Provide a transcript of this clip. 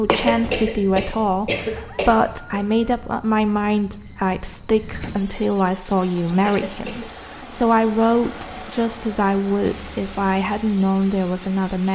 chance with you at all, but I made up my mind I'd stick until I saw you marry him. So I wrote just as I would if I hadn't known there was another man.